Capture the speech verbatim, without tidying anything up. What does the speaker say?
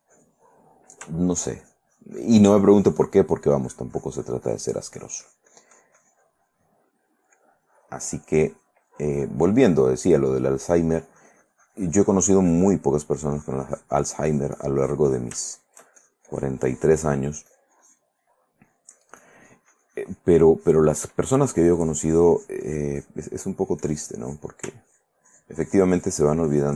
No sé. Y no me pregunte por qué, porque vamos, tampoco se trata de ser asqueroso. Así que, eh, volviendo, decía lo del Alzheimer, yo he conocido muy pocas personas con Alzheimer a lo largo de mis cuarenta y tres años. Pero, pero las personas que yo he conocido, eh, es, es un poco triste, ¿no? Porque efectivamente se van olvidando